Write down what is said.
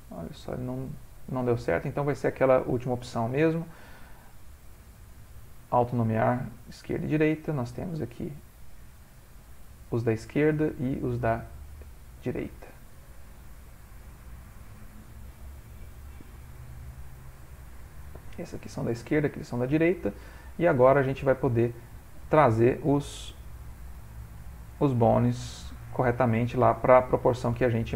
Olha só, não deu certo, então vai ser aquela última opção mesmo. Autonomear esquerda e direita. Nós temos aqui os da esquerda e os da direita. Esses aqui são da esquerda, aqui são da direita. E agora a gente vai poder trazer os bones corretamente lá para a proporção que a gente